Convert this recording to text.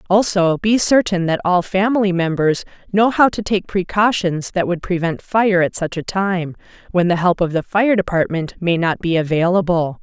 Also, be certain that all family members know how to take precautions that would prevent fire at such a time, when the help of the fire department may not be available.